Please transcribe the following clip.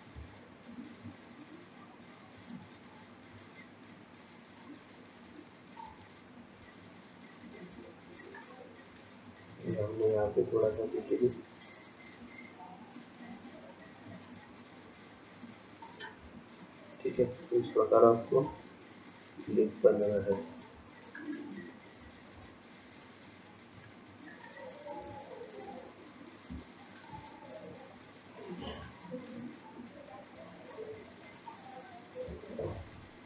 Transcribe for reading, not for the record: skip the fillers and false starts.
हमने यहाँ पे थोड़ा सा पीछे ठीक है, इस प्रकार आपको लिख बनाना है।